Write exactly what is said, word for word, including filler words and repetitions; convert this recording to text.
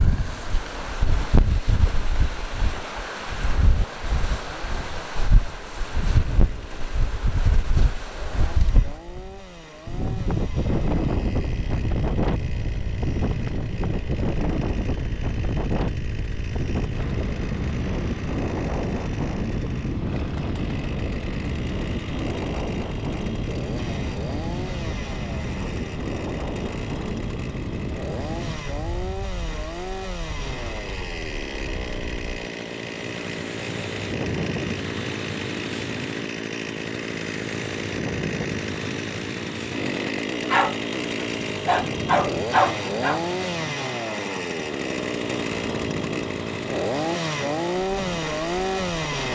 (no speech)